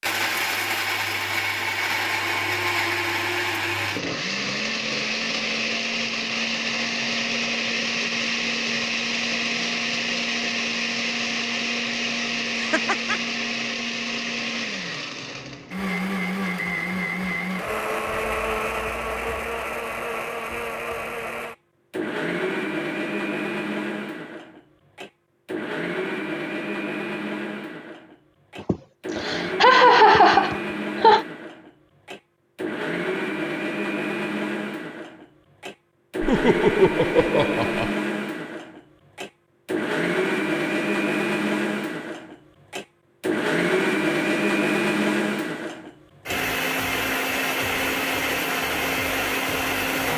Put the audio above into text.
(no speech)